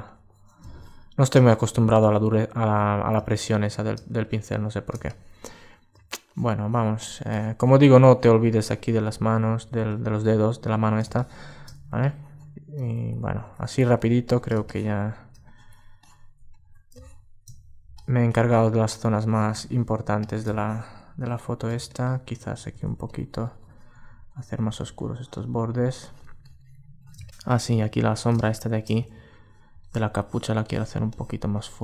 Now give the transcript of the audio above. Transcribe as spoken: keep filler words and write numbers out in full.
No estoy muy acostumbrado a la, dure, a la, a la presión esa del, del pincel, no sé por qué. Bueno, vamos. Eh, como digo, no te olvides aquí de las manos, del, de los dedos, de la mano esta. ¿Vale? Y bueno, así rapidito creo que ya me he encargado de las zonas más importantes de la, de la foto esta. Quizás aquí un poquito hacer más oscuros estos bordes. Ah, sí, aquí la sombra esta de aquí, de la capucha, la quiero hacer un poquito más fuerte.